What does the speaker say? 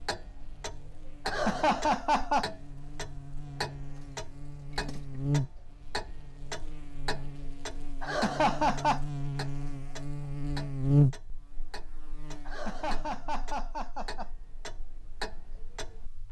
(no speech)